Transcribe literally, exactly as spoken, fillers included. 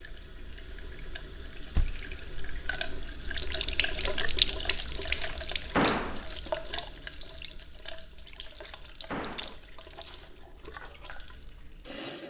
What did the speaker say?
(no speech)